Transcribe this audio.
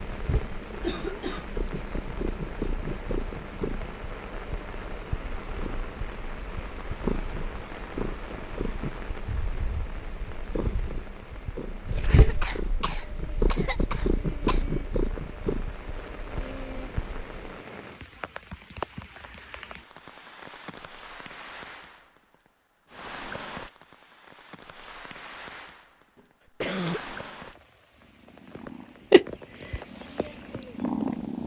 (no speech)